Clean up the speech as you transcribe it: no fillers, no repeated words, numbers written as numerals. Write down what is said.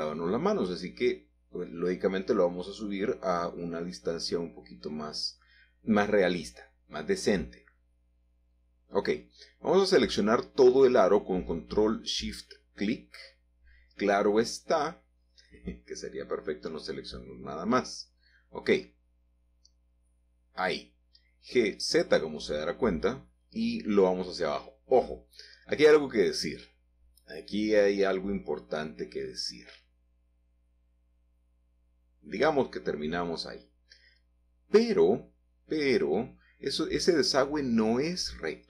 las manos, así que lógicamente lo vamos a subir a una distancia un poquito más realista, más decente. Ok, vamos a seleccionar todo el aro con control shift clic. Claro está que sería perfecto no seleccionar nada más. Ok, ahí, GZ como se dará cuenta, y lo vamos hacia abajo. Ojo, aquí hay algo que decir, aquí hay algo importante que decir. Digamos que terminamos ahí, pero ese desagüe no es recto.